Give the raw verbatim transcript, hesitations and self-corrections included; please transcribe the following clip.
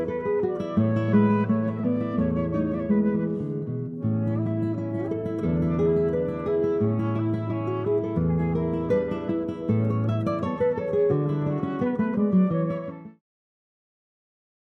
(no speech)